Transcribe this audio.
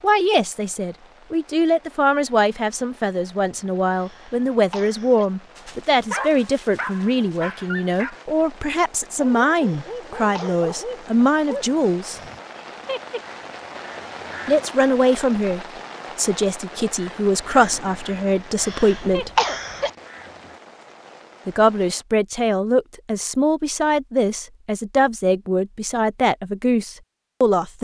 "Why, yes," they said. "We do let the farmer's wife have some feathers once in a while when the weather is warm. But that is very different from really working, you know." "Or perhaps it's a mine," cried Lois. "A mine of jewels." "Let's run away from her," suggested Kitty, who was cross after her disappointment. The gobbler's spread tail looked as small beside this as a dove's egg would beside that of a goose. "Olaf,